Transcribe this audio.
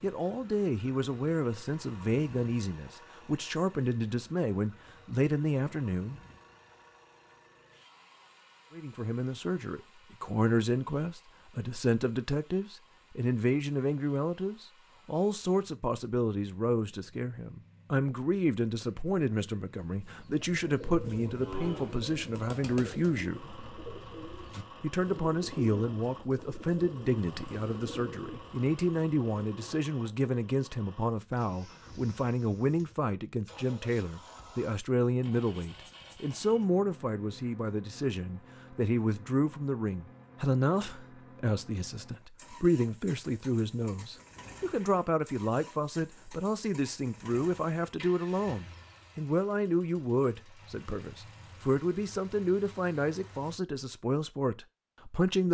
Yet all day he was aware of a sense of vague uneasiness, which sharpened into dismay when, late in the afternoon, waiting for him in the surgery. A coroner's inquest, a descent of detectives, an invasion of angry relatives. All sorts of possibilities rose to scare him. "I'm grieved and disappointed, Mr. Montgomery, that you should have put me into the painful position of having to refuse you." He turned upon his heel and walked with offended dignity out of the surgery. In 1891, a decision was given against him upon a foul when fighting a winning fight against Jim Taylor, the Australian middleweight, and so mortified was he by the decision that he withdrew from the ring. "Had enough?" asked the assistant, breathing fiercely through his nose. "You can drop out if you like, Fawcett, but I'll see this thing through if I have to do it alone." "And well I knew you would," said Purvis, "for it would be something new to find Isaac Fawcett as a spoil sport, punching the